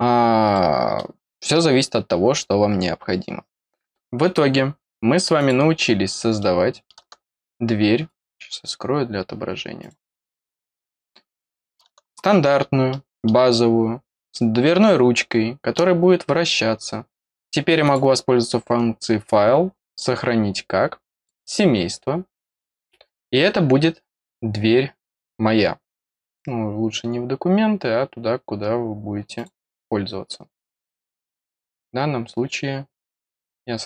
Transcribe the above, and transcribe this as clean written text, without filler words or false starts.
Все зависит от того, что вам необходимо. В итоге мы с вами научились создавать дверь. Сейчас я скрою для отображения. Стандартную, базовую, с дверной ручкой, которая будет вращаться. Теперь я могу воспользоваться функцией файл, сохранить как семейство. И это будет дверь моя. Ну, лучше не в документы, а туда, куда вы будете пользоваться. В данном случае